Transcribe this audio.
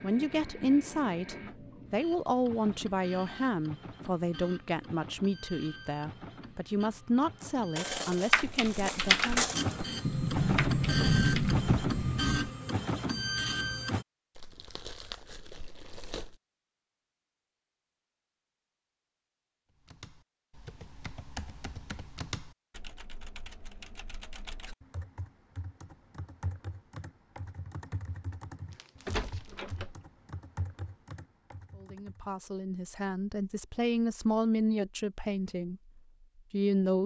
When you get inside, they will all want to buy your ham, for they don't get much meat to eat there. But you must not sell it unless you can get the ham. Holding a parcel in his hand and displaying a small miniature painting. Do you know